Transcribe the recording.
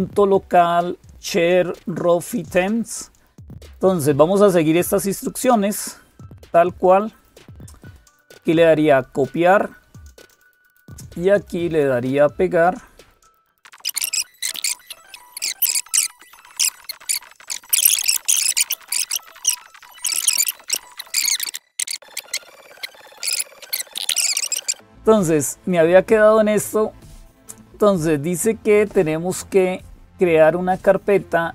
punto local share rough items. Entonces vamos a seguir estas instrucciones tal cual. Aquí le daría copiar y aquí le daría pegar. Entonces me había quedado en esto. Entonces dice que tenemos que crear una carpeta